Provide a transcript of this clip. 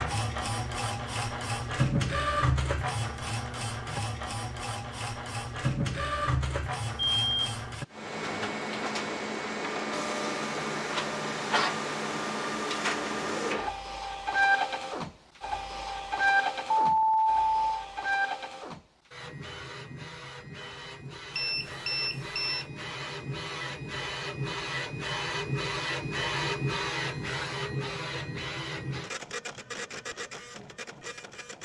(no speech)